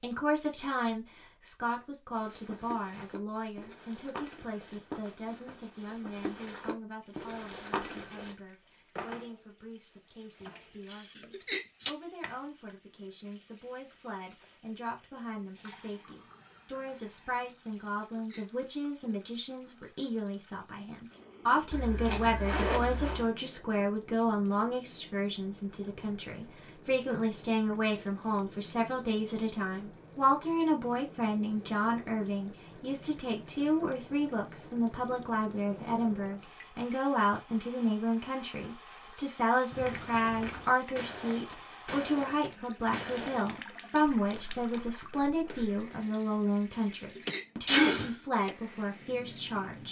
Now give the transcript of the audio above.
In course of time Scott was called to the bar as a lawyer, and took his place with the dozens of young men who hung about the Parliament House in Edinburgh, waiting for briefs of cases to be argued. Over their own fortifications the boys fled, and dropped behind them for safety. Stories of sprites and goblins, of witches and magicians, were eagerly sought by him. Often in good weather the boys of George's Square would go on long excursions into the country, frequently staying away from home for several days at a time. Walter and a boy friend named John Irving used to take 2 or 3 books from the public library of Edinburgh and go out into the neighboring country, to Salisbury Crags, Arthur's Seat, or to a height called Blackwood Hill, from which there was a splendid view of the Lowland country. Turned and fled before a fierce charge.